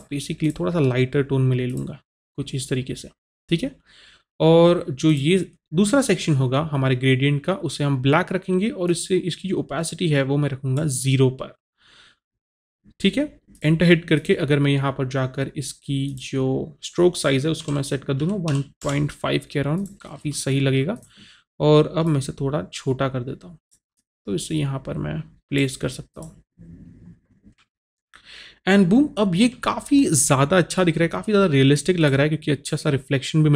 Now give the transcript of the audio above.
Basically थोड़ा सा lighter tone में ले लूँगा, कुछ इस तरीके से, ठीक है। और जो ये दूसरा सेक्शन होगा हमारे ग्रेडियंट का, उसे हम ब्लैक रखेंगे और इससे इसकी जो ओपेसिटी है वो मैं रखूँगा 0 पर, ठीक है। एंटर हिट करके अगर मैं यहाँ पर जाकर इसकी जो स्ट्रोक साइज़ है उसको मैं सेट कर दूँगा 1.5 के अराउंड, काफ़ी सही लगेगा। और अब मैं इसे थोड़ा छोटा कर देता हूँ, तो इसे यहाँ पर मैं प्लेस कर सकता हूँ एंड बूम। अब ये काफ़ी ज़्यादा अच्छा दिख रहा है, काफ़ी ज़्यादा रियलिस्टिक लग रहा है क्योंकि अच्छा सा रिफ्लेक्शन भी